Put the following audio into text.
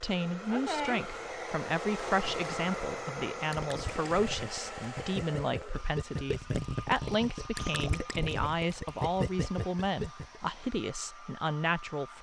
obtain new strength from every fresh example of the animal's ferocious and demon-like propensities, at length became, in the eyes of all reasonable men, a hideous and unnatural